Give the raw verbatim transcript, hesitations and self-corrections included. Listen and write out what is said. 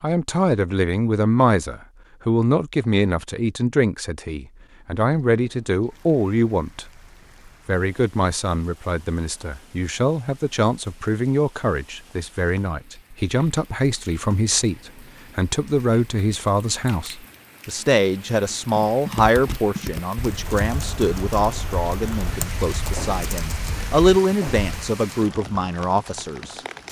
"I am tired of living with a miser who will not give me enough to eat and drink," said he, "and I am ready to do all you want." "Very good, my son," replied the minister. "You shall have the chance of proving your courage this very night." He jumped up hastily from his seat and took the road to his father's house. The stage had a small, higher portion on which Graham stood with Ostrog and Lincoln close beside him, a little in advance of a group of minor officers.